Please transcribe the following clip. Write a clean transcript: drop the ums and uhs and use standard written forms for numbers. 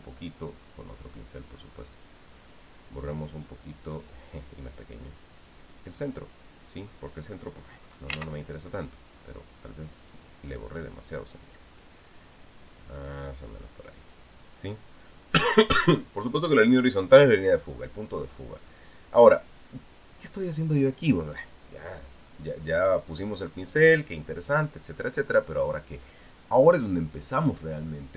un poquito con otro pincel, por supuesto. Borremos un poquito y más pequeño el centro, ¿sí? Porque el centro no me interesa tanto, pero tal vez le borré demasiado centro. Más o menos por ahí, ¿sí? Por supuesto que la línea horizontal es la línea de fuga, el punto de fuga. Ahora, ¿qué estoy haciendo yo aquí? Bueno, ya pusimos el pincel, qué interesante, etcétera, etcétera, pero ahora ¿qué? Ahora es donde empezamos realmente